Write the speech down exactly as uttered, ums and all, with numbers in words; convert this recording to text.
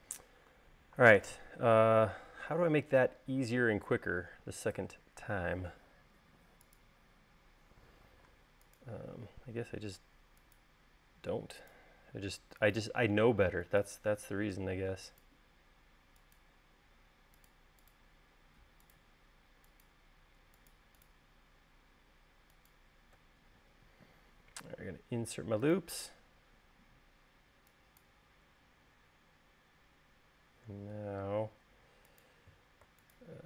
All right, uh, how do I make that easier and quicker the second time? Um, I guess I just don't. I just, I just, I know better. That's, that's the reason, I guess. I'm going to insert my loops. Now,